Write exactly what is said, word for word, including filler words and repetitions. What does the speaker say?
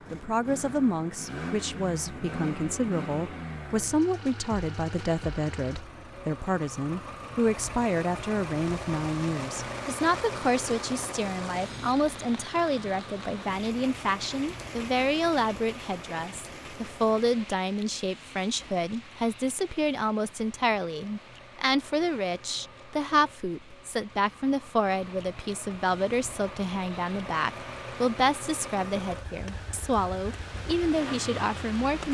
The progress of the monks, which was become considerable, was somewhat retarded by the death of Edred, their partisan, who expired after a reign of nine years. Is not the course which you steer in life almost entirely directed by vanity and fashion? The very elaborate headdress, the folded diamond-shaped French hood, has disappeared almost entirely, and for the rich, the half-hoop, set back from the forehead with a piece of velvet or silk to hang down the back, will best describe the headgear. Swallow, even though he should offer more